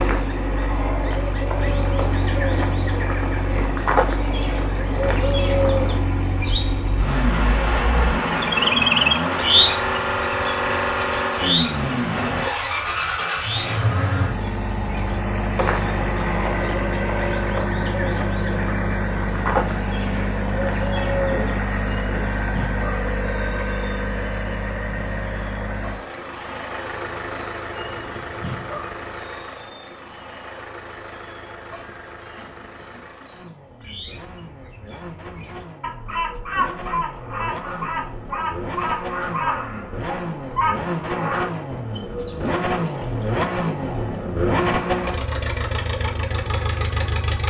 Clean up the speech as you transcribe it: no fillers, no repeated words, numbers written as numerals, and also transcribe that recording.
(no speech)